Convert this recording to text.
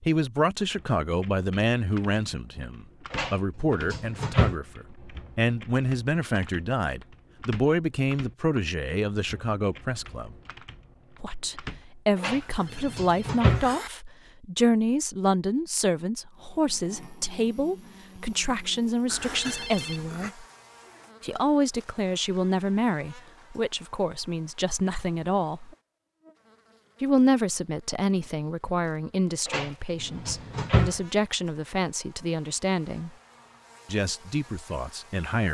He was brought to Chicago by the man who ransomed him, a reporter and photographer. And when his benefactor died, the boy became the protege of the Chicago Press Club. What? Every comfort of life knocked off? Journeys, London, servants, horses, table, contractions and restrictions everywhere. She always declares she will never marry, which of course means just nothing at all. She will never submit to anything requiring industry and patience, and a subjection of the fancy to the understanding. Just deeper thoughts and higher